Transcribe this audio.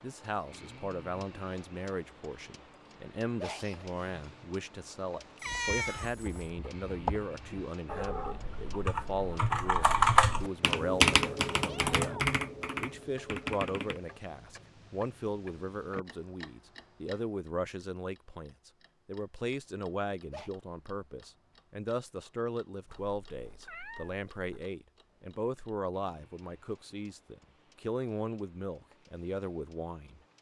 This house is part of Valentine's marriage portion, and M. de Saint Laurent wished to sell it, for if it had remained another year or two uninhabited, it would have fallen to ruin. It was Morel's turn to become there. Each fish was brought over in a cask, one filled with river herbs and weeds, the other with rushes and lake plants. They were placed in a wagon built on purpose, and thus the sterlet lived 12 days, the lamprey 8, and both were alive when my cook seized them, killing one with milk and the other with wine.